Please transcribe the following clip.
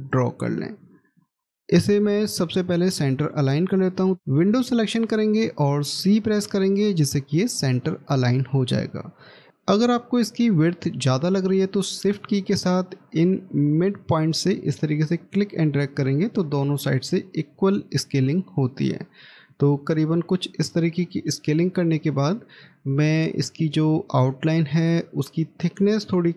Draw कर लें। इसे मैं सबसे पहले सेंटर अलाइन कर लेता हूँ। विंडो सिलेक्शन करेंगे और C प्रेस करेंगे जिससे कि ये सेंटर अलाइन हो जाएगा। अगर आपको इसकी विड्थ ज़्यादा लग रही है तो शिफ्ट की के साथ इन मिड पॉइंट से इस तरीके से क्लिक एंड ड्रैग करेंगे तो दोनों साइड से इक्वल स्केलिंग होती है। तो करीबन कुछ इस तरीके की स्केलिंग करने के बाद मैं इसकी जो आउटलाइन है उसकी थिकनेस थोड़ी